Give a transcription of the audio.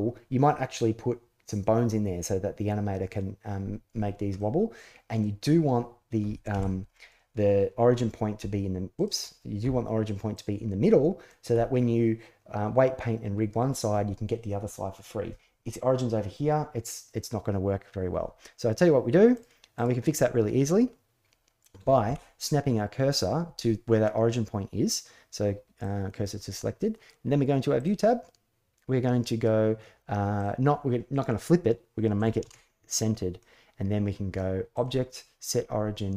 you might actually put some bones in there so that the animator can make these wobble. And you do want the origin point to be in the, you do want the origin point to be in the middle, so that when you weight paint and rig one side, you can get the other side for free. If the origin's over here, it's not going to work very well. So I'll tell you what we do, and we can fix that really easily by snapping our cursor to where that origin point is. So cursor to selected, and then we go into our view tab. We're going to go, we're not going to flip it, we're going to make it centered. And then we can go object, set origin